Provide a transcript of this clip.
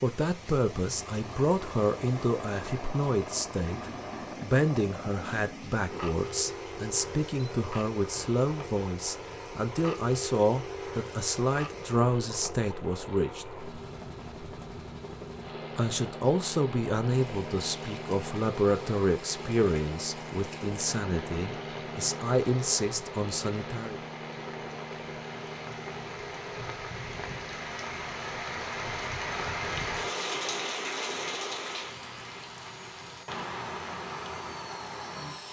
For that purpose I brought her into a hypnoid state, bending her head backwards and speaking to her with slow voice until I saw that a slight drowsy state was reached. I should also be unable to speak of laboratory experience with insanity, as I insist on sanitary.